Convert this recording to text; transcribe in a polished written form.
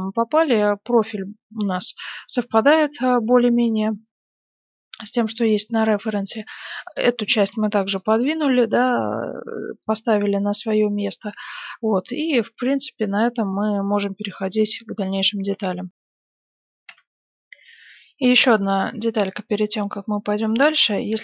попали, профиль у нас совпадает более-менее с тем, что есть на референсе. Эту часть мы также подвинули, да, поставили на свое место. Вот. И, в принципе, на этом мы можем переходить к дальнейшим деталям. И еще одна деталька перед тем, как мы пойдем дальше. Если